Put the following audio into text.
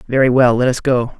Very well, let us go.